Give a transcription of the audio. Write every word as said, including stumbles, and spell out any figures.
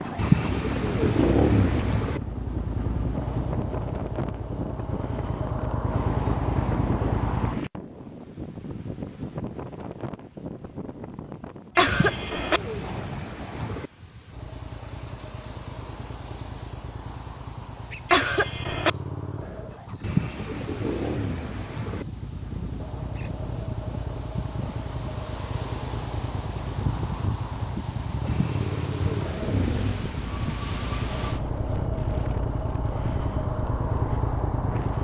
(no speech)